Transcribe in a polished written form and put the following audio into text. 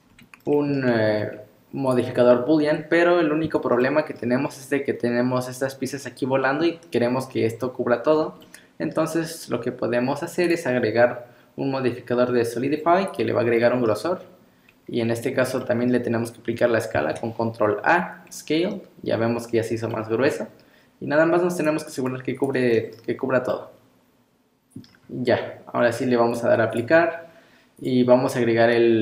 un modificador boolean, pero el único problema que tenemos es de que tenemos estas piezas aquí volando y queremos que esto cubra todo. Entonces lo que podemos hacer es agregar un modificador de Solidify que le va a agregar un grosor, y en este caso también le tenemos que aplicar la escala con control A, Scale. Ya vemos que ya se hizo más grueso y nada más nos tenemos que asegurar que cubra todo. Ya, ahora sí le vamos a dar a aplicar y vamos a agregar el